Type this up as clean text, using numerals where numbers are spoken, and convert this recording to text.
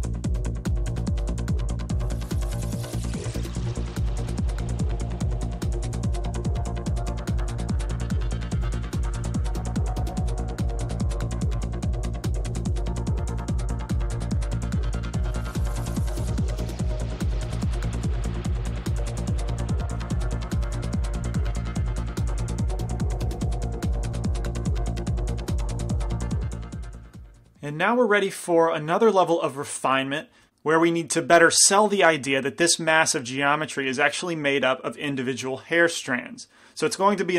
And now we're ready for another level of refinement where we need to better sell the idea that this mass of geometry is actually made up of individual hair strands. So it's going to be